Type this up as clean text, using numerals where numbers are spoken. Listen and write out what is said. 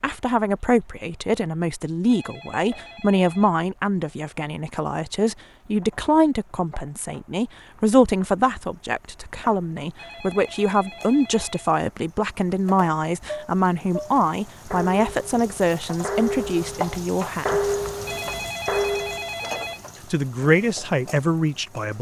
after having appropriated, in a most illegal way, money of mine and of Yevgeny Nikolaevич's, you decline to compensate me, resorting for that object to calumny, with which you have unjustifiably blackened in my eyes a man whom I, by my efforts and exertions, introduced into your house. To the greatest height ever reached by a